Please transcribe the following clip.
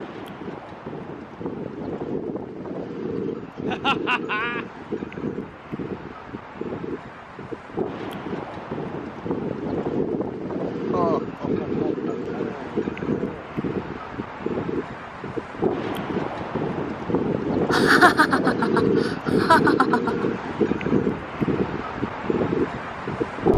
(no speech)